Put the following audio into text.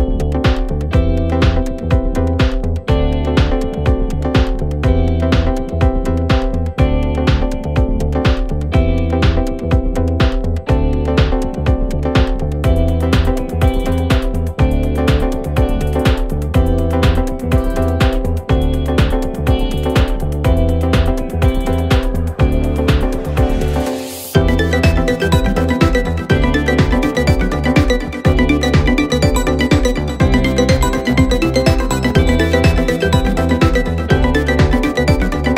(no speech)